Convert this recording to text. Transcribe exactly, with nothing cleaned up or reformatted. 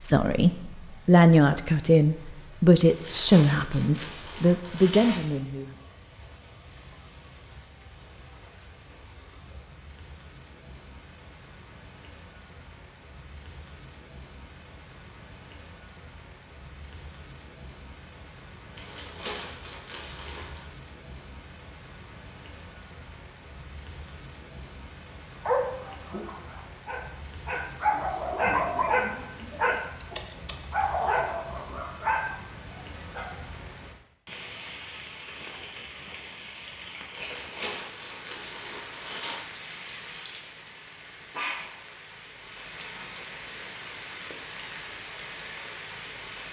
Sorry, Lanyard cut in, but it so happens that the gentleman who...